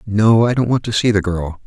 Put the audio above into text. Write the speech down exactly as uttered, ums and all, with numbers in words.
No, I don't want to see the girl.